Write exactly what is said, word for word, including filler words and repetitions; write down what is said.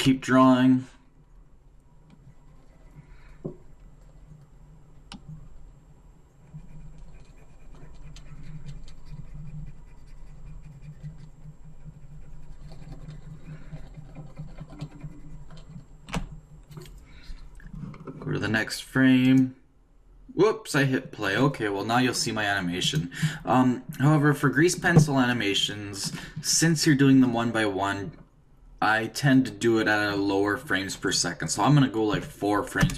keep drawing. Go to the next frame. Whoops, I hit play. Okay, well now you'll see my animation. Um, however, for grease pencil animations, since you're doing them one by one, I tend to do it at a lower frames per second. So I'm going to go like four frames